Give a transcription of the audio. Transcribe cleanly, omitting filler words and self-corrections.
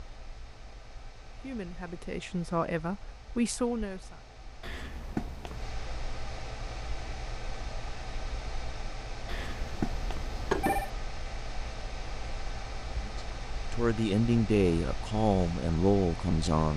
Human habitations, however, we saw no sign. Toward the ending day, a calm and lull comes on.